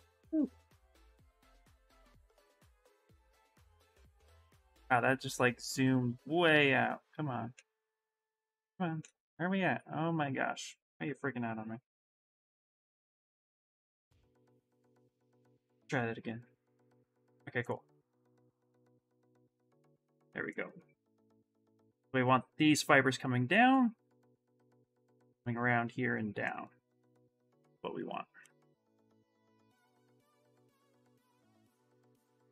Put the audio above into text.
Wow, that just like zoomed way out. Come on. Come on. Where are we at? Oh my gosh. Why are you freaking out on me? Try that again. Okay, cool. There we go. We want these fibers coming down, coming around here and down. What we want.